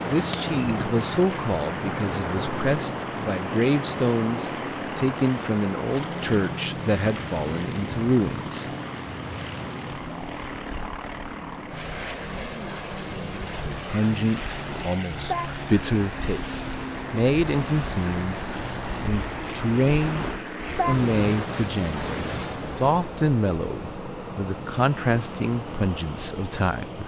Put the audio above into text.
This cheese was so called because it was pressed by gravestones taken from an old church that had fallen into ruins. To a pungent, almost bitter taste, made and consumed in Touraine from May to January, soft and mellow with the contrasting pungence of thyme.